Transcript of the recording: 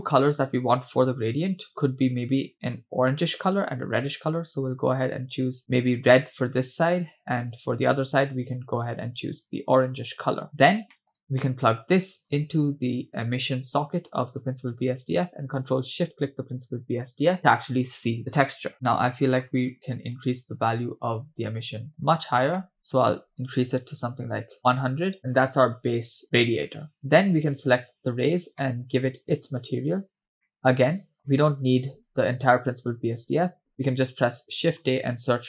colors that we want for the gradient could be maybe an orangish color and a reddish color. So we'll go ahead and choose maybe red for this side, and for the other side we can go ahead and choose the orangish color. Then we can plug this into the emission socket of the Principled BSDF and Control-Shift click the Principled BSDF to actually see the texture. Now I feel like we can increase the value of the emission much higher. So I'll increase it to something like 100, and that's our base radiator. Then we can select the rays and give it its material. Again, we don't need the entire Principled BSDF. We can just press Shift A and search